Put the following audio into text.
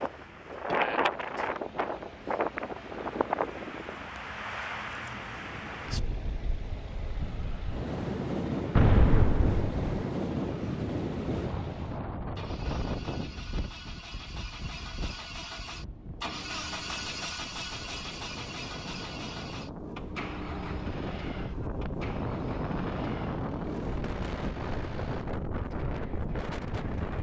(no speech)